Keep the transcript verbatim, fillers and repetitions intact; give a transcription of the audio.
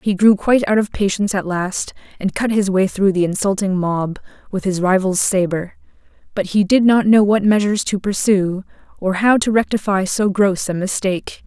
He grew quite out of patience at last, and cut his way through the insulting mob with his rival's saber. But he did not know what measures to pursue, or how to rectify so gross a mistake.